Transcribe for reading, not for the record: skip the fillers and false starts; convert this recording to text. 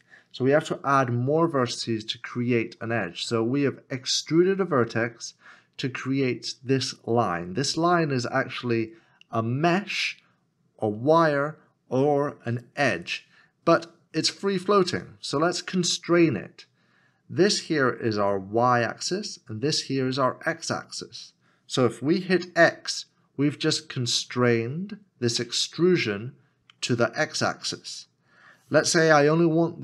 So we have to add more vertices to create an edge. So we have extruded a vertex to create this line. This line is actually a mesh, a wire, or an edge, but it's free floating. So let's constrain it. This here is our y-axis, and this here is our x-axis. So if we hit X, we've just constrained this extrusion to the x-axis. Let's say I only want